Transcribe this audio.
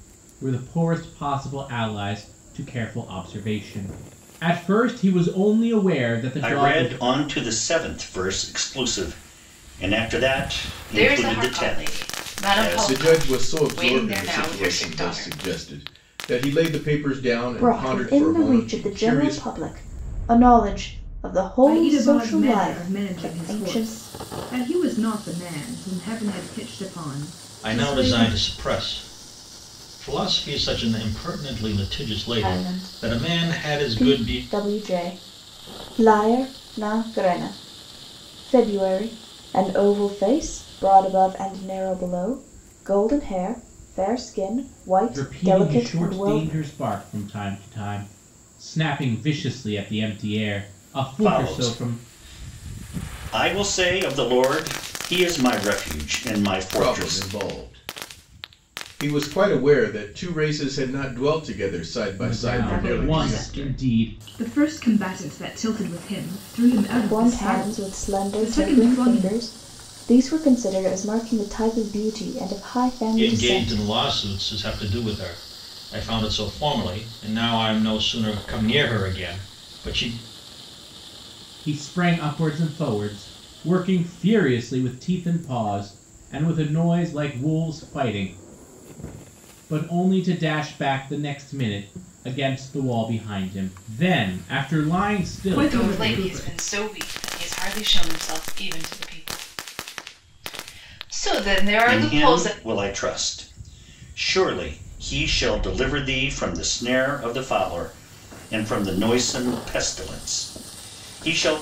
were the poorest possible allies to careful observation. At first, he was only aware that the dog... I read on to the 7th verse exclusive, and after that, he included the 10th. Yes, the judge was so absorbed in the situation as suggested, that he laid the papers down and pondered for a moment. Brought within the reach of the general public a knowledge of the whole social life of ancients. And he was not the man whom heaven had pitched upon. I now design to suppress. Philosophy is such an impertinently litigious label that a man had his good deed. W.J. Liar na grena. February. An oval face, broad above and narrow below. Golden hair, fair skin, white, delicate, and well. Dangerous bark from time to time, snapping viciously at the empty air. A foot or so from... I will say of the Lord, he is my refuge and my fortress. Involved. He was quite aware that two races had not dwelt together side by side for nearly once, indeed. The first combatant that tilted with him threw him out of the hands with slender, tapering fingers. These were considered as marking the type of beauty and of high family descent. Engaged in lawsuits as have to do with her. I found it so formerly, and now I am no sooner come near her again, but she... He sprang upwards and forwards, working furiously with teeth and paws, and with a noise like wolves fighting, but only to dash back the next minute against the wall behind him. Then, after lying still... The old lady has been so weak that he has hardly shown himself even to the people. So then there are loopholes that... will I trust. Surely he shall deliver thee from the snare of the fowler, and from the noisome pestilence. He shall